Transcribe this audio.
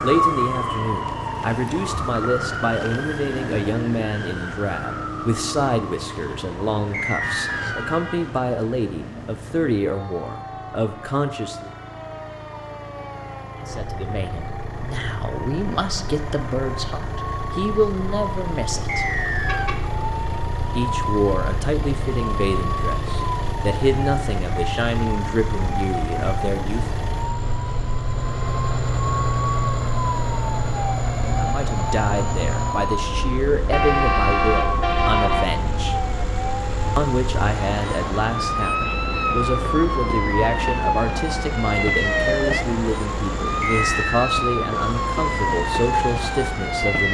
Late in the afternoon, I reduced my list by eliminating a young man in drab, with side whiskers and long cuffs, accompanied by a lady of 30 or more, of consciously. I said to the maiden, "Now we must get the bird's heart. He will never miss it." Each wore a tightly fitting bathing dress that hid nothing of the shining, dripping beauty of their youth. I might have died there by the sheer ebbing of my will, unavenged. On which I had at last happened was a fruit of the reaction of artistic-minded and carelessly living people against the costly and uncomfortable social stiffness of the